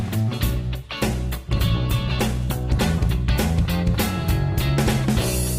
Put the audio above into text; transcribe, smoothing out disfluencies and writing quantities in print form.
(no speech)